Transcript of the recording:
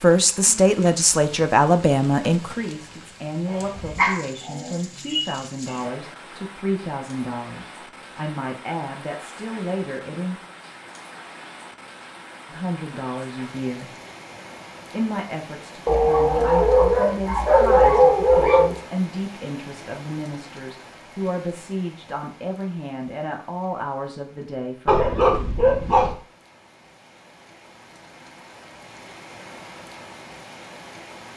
First, the state legislature of Alabama increased its annual appropriation from $2,000 to $3,000. I might add that still later it increased $100 a year. In my efforts to get money, I have often been surprised at the patience and deep interest of the ministers, who are besieged on every hand and at all hours of the day for their